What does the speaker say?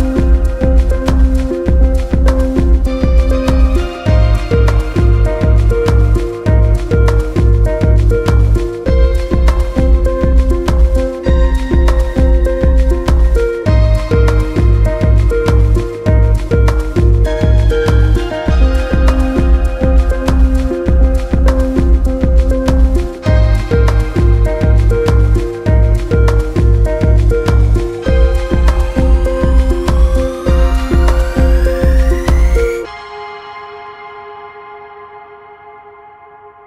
(no speech)